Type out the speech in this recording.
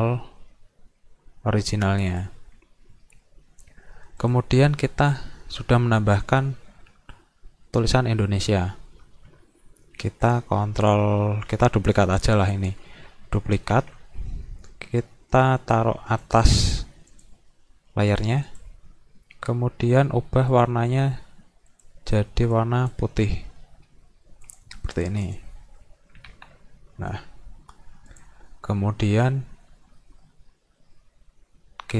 originalnya. Kemudian kita sudah menambahkan tulisan Indonesia. Kita duplikat aja lah ini. Duplikat. Kita taruh atas layarnya. Kemudian ubah warnanya jadi warna putih. Seperti ini. Nah, kemudian